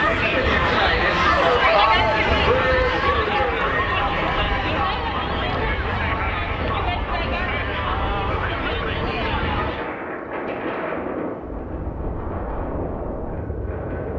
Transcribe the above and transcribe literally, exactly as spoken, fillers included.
(no speech)